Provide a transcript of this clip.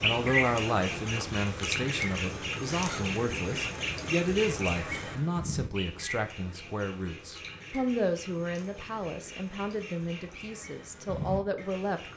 And although our life in this manifestation of it is often worthless, yet it is life, and not simply extracting square roots. Come those who were in the palace and pounded them into pieces till all that were left